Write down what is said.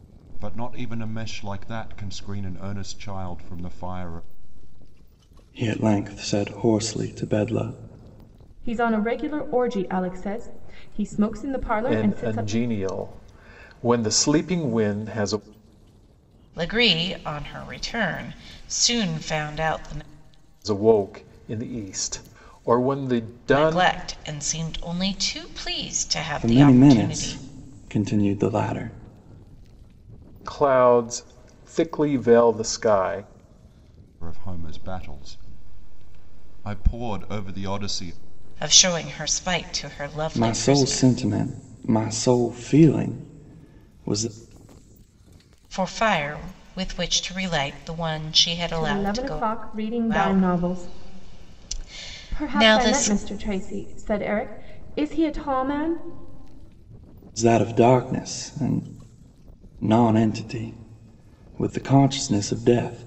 But not even a mesh like that can screen an earnest child from the fire. He at length said hoarsely to Bedla. He's on a regular orgy, Alex says. He smokes in the parlor and sits up... Genial. When the sleeping wind has a... Legree, on her return, soon found out the... awoke in the east, or when the done... neglect, and seemed only too pleased to have the opportunity. For many minutes, continued the latter. Clouds thickly veil the sky. Of Homer's battles. I pored over the Odyssey. Of showing her spite to her lovely My sole sentiment, my sole feeling, was for fire with which to relight the one she had allowed to go. 11 o'clock, reading dime novels. Perhaps now I met Mr. Tracy, said Eric. Is he a tall man? It's that of darkness and non-entity, with the consciousness of death.